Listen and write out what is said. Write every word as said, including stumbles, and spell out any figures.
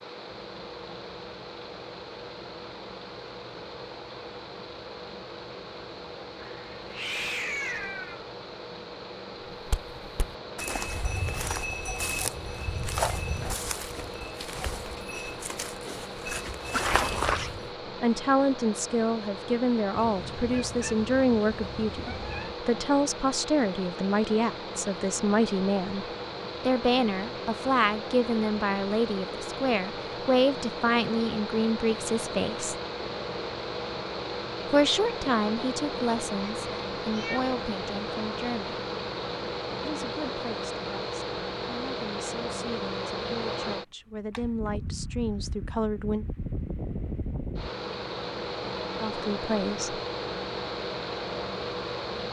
And talent and skill have given their all to produce this enduring work of beauty that tells posterity of the mighty acts of this mighty man. Their banner, a flag given them by Our Lady of the Square, waved defiantly in Green Breeks' face. For a short time he took lessons in oil painting from German. It is a good place to rest, and nothing is so soothing as a holy church where the dim light streams through colored windows. Softly plays.